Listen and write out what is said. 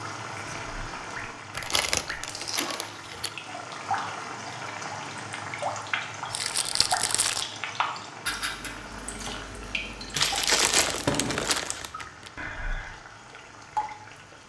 (no speech)